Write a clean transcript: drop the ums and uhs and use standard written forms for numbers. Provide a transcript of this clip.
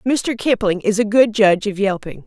Mr. Kipling is a good judge of yelping.